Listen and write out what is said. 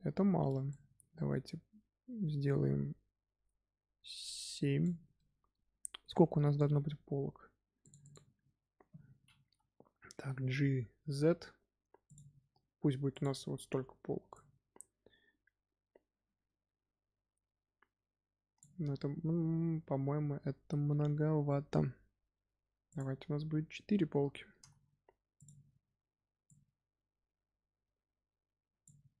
Это мало. Давайте сделаем 7. Сколько у нас должно быть полок? Так, GZ. Пусть будет у нас вот столько полок. Но это, по-моему, это многовато. Давайте у нас будет 4 полки.